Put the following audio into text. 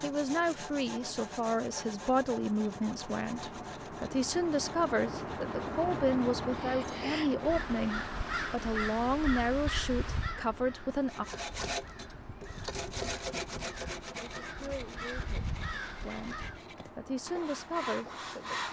He was now free so far as his bodily movements went, but he soon discovered that the coal bin was without any opening, but a long, narrow chute covered with an up. But he soon discovered that the